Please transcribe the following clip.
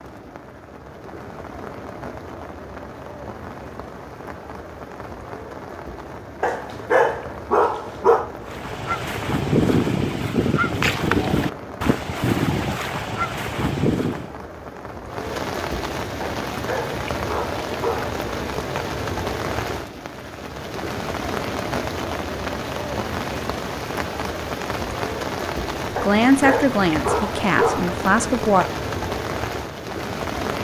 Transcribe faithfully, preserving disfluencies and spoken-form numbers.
Glance after glance he cast on the flask of water